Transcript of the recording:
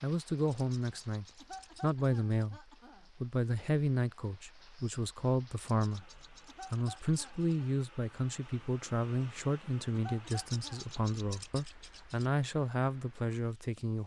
I was to go home next night, not by the mail, but by the heavy night coach, which was called the Farmer, and was principally used by country people traveling short intermediate distances upon the road, and I shall have the pleasure of taking you